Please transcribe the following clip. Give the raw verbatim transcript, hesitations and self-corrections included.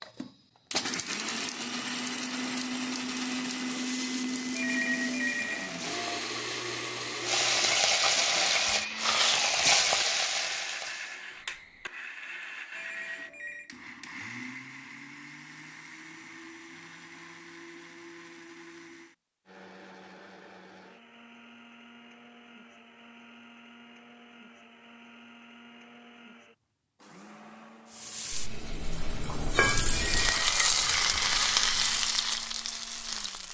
(no speech)